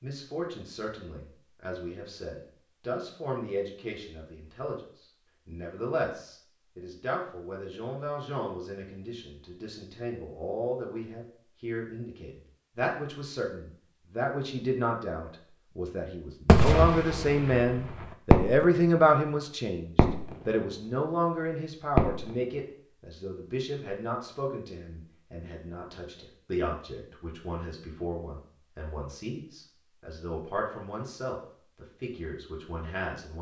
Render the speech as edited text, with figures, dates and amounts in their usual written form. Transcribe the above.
Misfortune certainly, as we have said, does form the education of the intelligence. Nevertheless, it is doubtful whether Jean Valjean was in a condition to disentangle all that we have here indicated. That which was certain, that which he did not doubt, was that he was no longer the same man, that everything about him was changed, that it was no longer in his power to make it as though the Bishop had not spoken to him and had not touched him. The object which one has before one, and one sees, as though apart from oneself, the figures which one has in